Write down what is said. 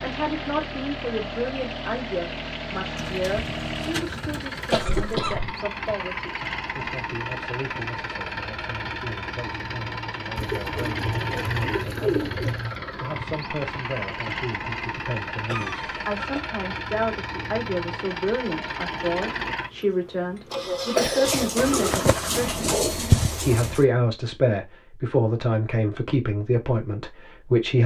and had it not been for your brilliant idea, my dear, we would still be stuck in the depths of poverty. This must be absolutely necessary to have some person there on whom you could depend for news. I sometimes doubt if the idea was so brilliant, after all, she returned, with a certain grimness of expression. He had 3 hours to spare before the time came for keeping the appointment, which he